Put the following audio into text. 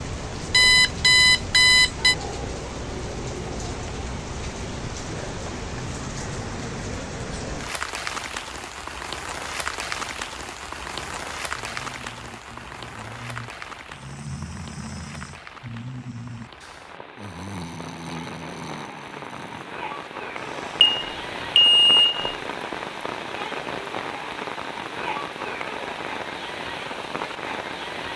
(no speech)